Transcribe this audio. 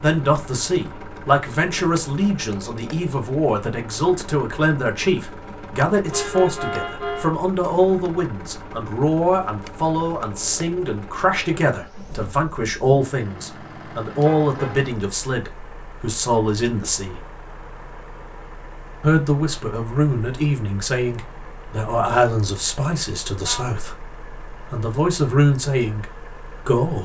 Then doth the sea, like venturous legions on the eve of war that exult to acclaim their chief, gather its force together from under all the winds, and roar and follow and sing and crash together to vanquish all things, and all at the bidding of Slid, whose soul is in the sea. Heard the whisper of Rune at evening saying, "There are islands of spices to the south," and the voice of Rune saying, "Go."